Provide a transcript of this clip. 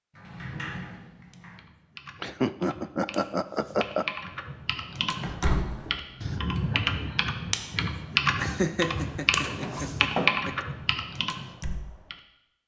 (no speech)